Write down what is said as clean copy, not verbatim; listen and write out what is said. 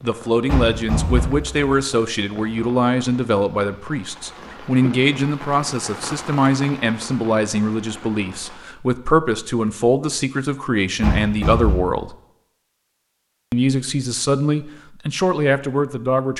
The floating legends with which they were associated were utilized and developed by the priests when engaged in the process of systemizing and symbolizing religious beliefs, with purpose to unfold the secrets of creation and the other world. The music ceases suddenly, and shortly afterward the dog returns